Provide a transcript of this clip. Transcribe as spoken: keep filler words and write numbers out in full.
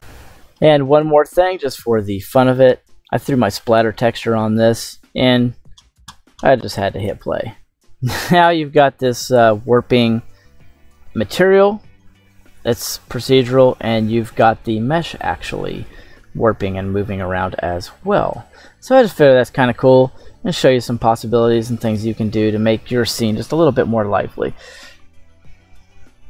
And one more thing, just for the fun of it, I threw my splatter texture on this, and I just had to hit play. Now you've got this uh, warping material. It's procedural, and you've got the mesh actually warping and moving around as well. So I just figured that's kind of cool, and show you some possibilities and things you can do to make your scene just a little bit more lively.